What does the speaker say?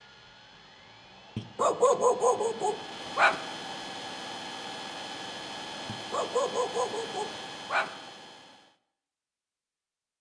(no speech)